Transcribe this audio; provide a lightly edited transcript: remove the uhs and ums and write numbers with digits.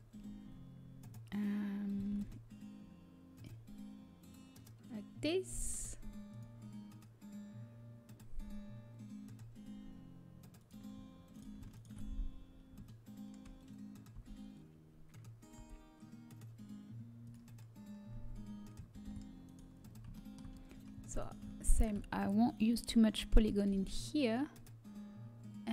like this. So same, I won't use too much polygon in here.